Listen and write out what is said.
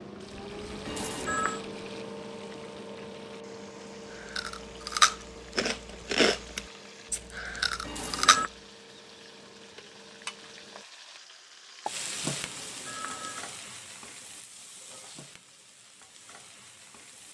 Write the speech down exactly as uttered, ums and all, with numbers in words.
(no speech)